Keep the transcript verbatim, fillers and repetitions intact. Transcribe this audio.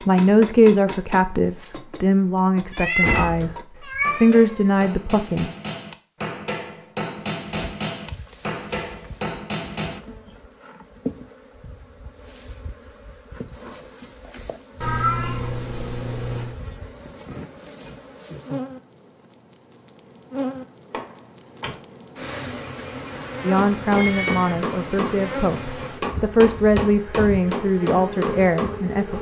My nosegays are for captives, dim, long, expectant eyes. Fingers denied the plucking. Beyond crowning of monarch or birthday of pope, the first red leaf hurrying through the altered air, an echo.